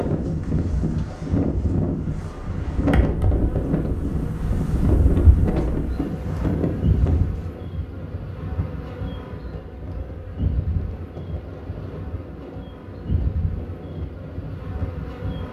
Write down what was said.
(no speech)